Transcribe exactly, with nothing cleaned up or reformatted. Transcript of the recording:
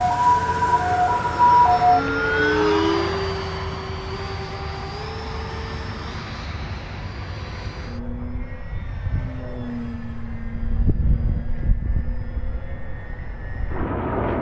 (no speech)